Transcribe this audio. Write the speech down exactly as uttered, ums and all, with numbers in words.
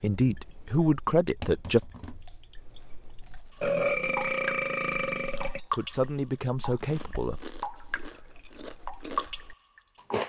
Indeed, who would credit that just could suddenly become so capable of